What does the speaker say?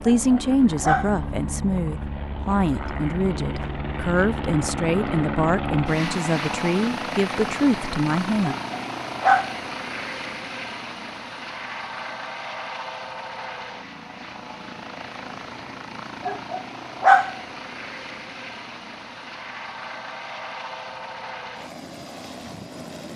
Pleasing changes of rough and smooth, pliant and rigid, curved and straight in the bark and branches of the tree give the truth to my hand.